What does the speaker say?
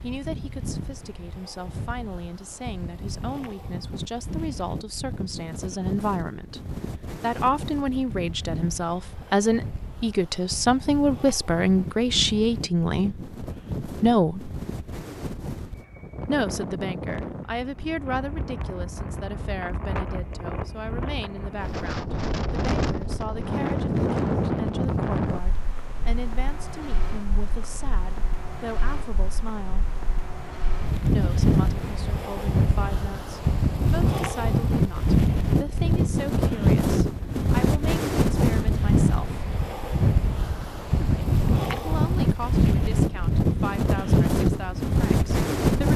He knew that he could sophisticate himself finally into saying that his own weakness was just the result of circumstances and environment. That often when he raged at himself, as an egotist, something would whisper ingratiatingly, "No." "No," said the banker. "I have appeared rather ridiculous since that affair of Benedetto, so I remain in the background." The banker saw the carriage of the Count enter the courtyard, and advanced to meet him with a sad, though affable smile. "No," said Monte Cristo, folding the 5 notes. "Most decidedly not. The thing is so curious. I will make the experiment myself. It will only cost you a discount of 5,000 or 6,000 francs. The